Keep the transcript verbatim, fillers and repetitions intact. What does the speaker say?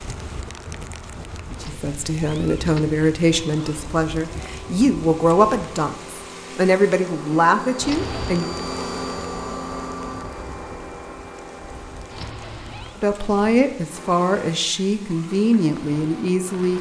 She says to him in a tone of irritation and displeasure, "You will grow up a dunce, and everybody will laugh at you and apply it as far as she conveniently and easily